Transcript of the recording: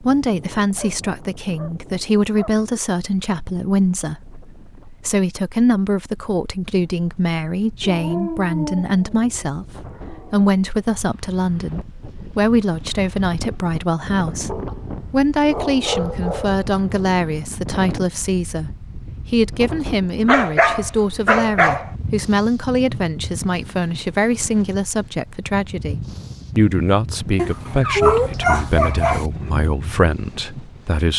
One day the fancy struck the king that he would rebuild a certain chapel at Windsor. So he took a number of the court, including Mary, Jane, Brandon and myself, and went with us up to London, where we lodged overnight at Bridewell House. When Diocletian conferred on Galerius the title of Caesar, he had given him in marriage his daughter Valeria, whose melancholy adventures might furnish a very singular subject for tragedy. You do not speak affectionately to me, Benedetto, my old friend. That is